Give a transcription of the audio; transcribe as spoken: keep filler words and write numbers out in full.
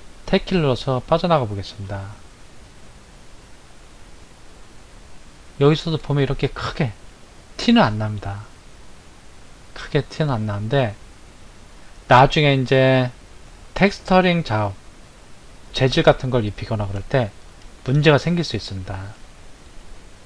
태키를 넣어서 빠져나가 보겠습니다. 여기서도 보면 이렇게 크게 티는 안 납니다. 크게 티는 안 나는데 나중에 이제 텍스처링 작업, 재질 같은 걸 입히거나 그럴 때 문제가 생길 수 있습니다.